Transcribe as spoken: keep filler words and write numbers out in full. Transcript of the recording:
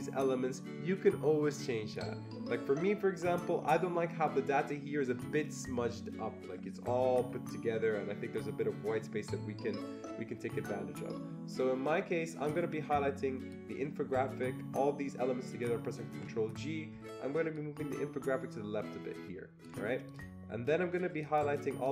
elements, you can always change that. Like for me, for example, I don't like how the data here is a bit smudged up, like it's all put together, and I think there's a bit of white space that we can we can take advantage of. So in my case, I'm going to be highlighting the infographic, all these elements together, pressing control G. I'm going to be moving the infographic to the left a bit here, all right? And then I'm going to be highlighting all